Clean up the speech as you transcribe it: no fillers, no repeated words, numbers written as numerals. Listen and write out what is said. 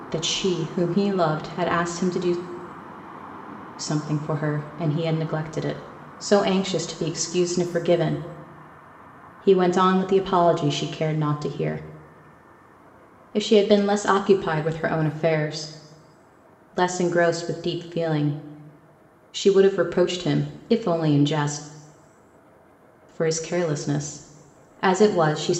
that she, whom he loved, had asked him to do something for her, and he had neglected it. So anxious to be excused and forgiven, he went on with the apology she cared not to hear. If she had been less occupied with her own affairs, less engrossed with deep feeling, she would have reproached him, if only in jest, for his carelessness. As it was, she